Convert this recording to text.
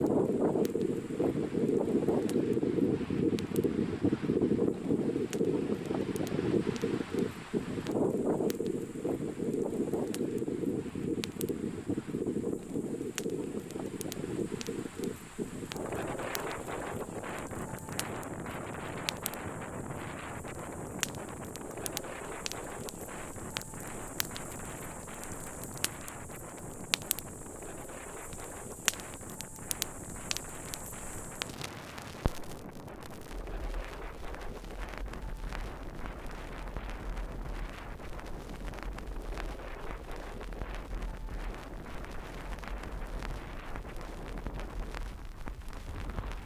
(no speech)